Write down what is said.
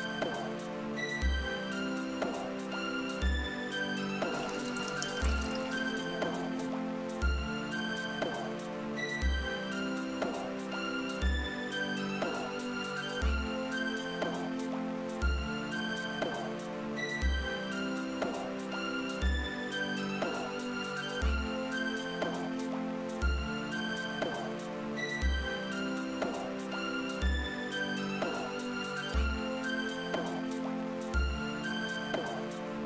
(no speech)